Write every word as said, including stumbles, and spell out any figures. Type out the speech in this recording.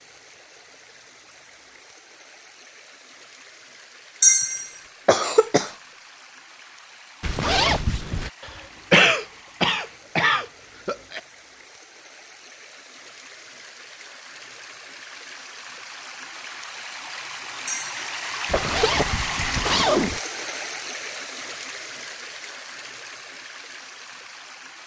(no speech)